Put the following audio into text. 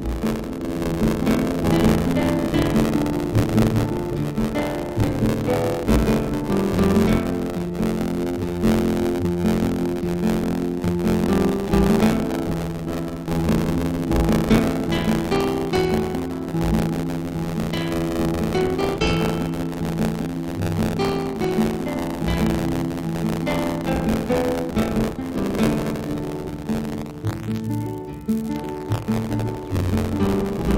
(no speech)